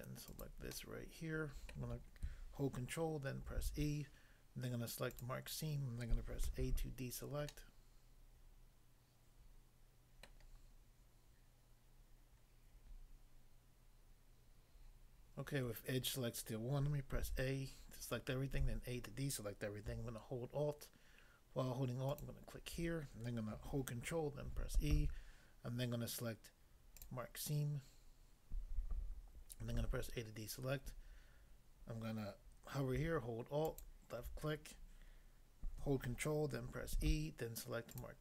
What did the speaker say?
and select this right here. I'm going to hold Control, then press E. I'm then going to select Mark Seam. I'm then going to press A to deselect. Okay, with Edge Select still 1, let me press A to select everything, then A to deselect everything. I'm going to hold Alt. While holding Alt, I'm going to click here. I'm then going to hold Control, then press E. I'm then going to select Mark Seam. I'm then going to press A to deselect. I'm going to hover here, hold Alt, left click, hold Control, then press E, then select Mark